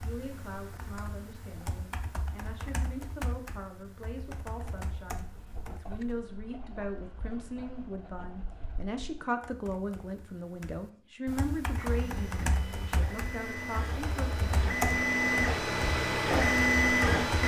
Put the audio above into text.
Julia Cloud smiled understandingly, and ushered them into the little parlor, blazed with fall sunshine, its windows wreathed about with crimsoning woodbine. And as she caught the glow and glint from the window, she remembered the gray evening she had looked out across into her kitchen.